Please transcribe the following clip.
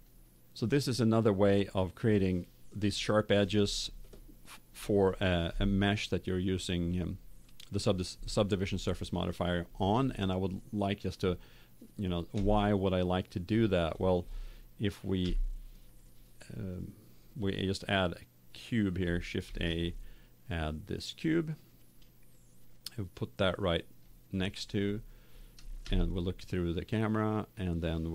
So this is another way of creating these sharp edges for a mesh that you're using the subdivision surface modifier on. And I would like just to, why would I like to do that? Well, if we just add a cube here, Shift A, add this cube, and put that right next to, and we'll look through the camera, and then